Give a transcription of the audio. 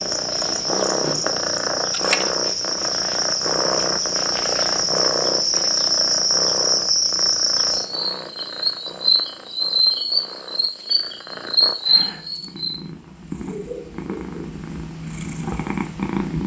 (no speech)